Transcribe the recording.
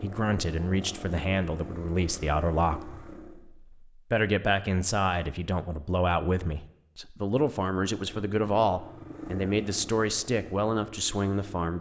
He grunted and reached for the handle that would release the outer lock. "Better get back inside if you don't want to blow out with me." To the little farmers, it was for the good of all, and they made the story stick well enough to swing the farm